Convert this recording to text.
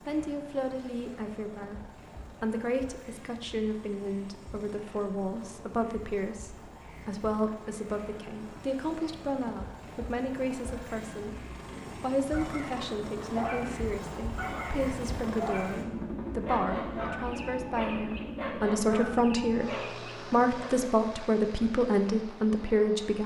Plenty of fleur-de-lis everywhere, and the great escutcheon of England over the four walls, above the piers, as well as above the quay. The accomplished brunette, with many graces of person, by his own confession takes nothing seriously, paces from the door. The bar, a transverse barrier, and a sort of frontier, marked the spot where the people ended and the peerage began.